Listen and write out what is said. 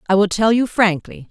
I will tell you frankly,